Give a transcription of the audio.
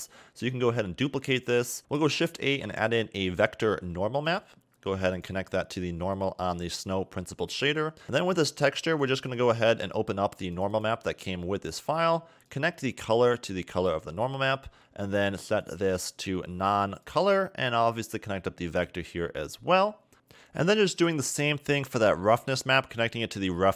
So you can go ahead and duplicate this. We'll go Shift A and add in a vector normal map. Go ahead and connect that to the normal on the snow principled shader. And then with this texture, we're just going to go ahead and open up the normal map that came with this file, connect the color to the color of the normal map, and then set this to non-color, and obviously connect up the vector here as well. And then just doing the same thing for that roughness map, connecting it to the roughness